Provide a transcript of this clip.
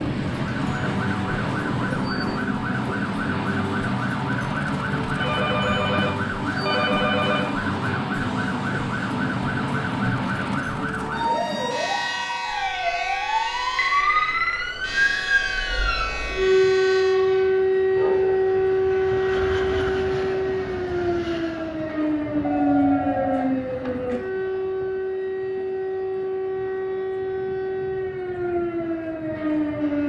(no speech)